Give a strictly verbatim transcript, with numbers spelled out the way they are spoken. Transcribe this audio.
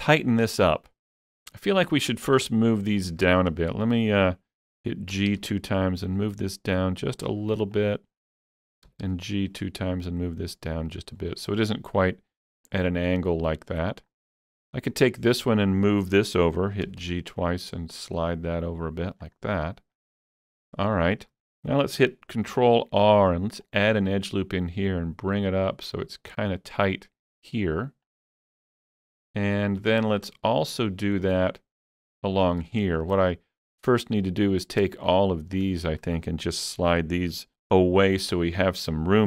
tighten this up. I feel like we should first move these down a bit. Let me uh, hit G two times and move this down just a little bit, and G two times and move this down just a bit, so it isn't quite at an angle like that. I could take this one and move this over, hit G twice and slide that over a bit like that. All right, now let's hit Control R and let's add an edge loop in here and bring it up so it's kind of tight here. And then let's also do that along here. What I first need to do is take all of these, I think, and just slide these away so we have some room